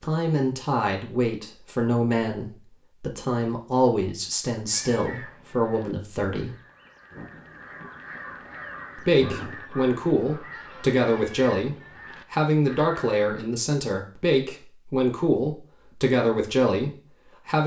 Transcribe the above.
Time and tide wait for no man, but time always stands still for a woman of 30. Bake when cool, together with jelly, having the dark layer in the center. Bake when cool, together with jelly, having